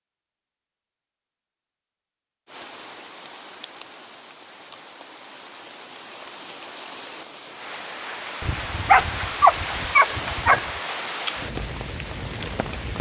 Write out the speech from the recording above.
(no speech)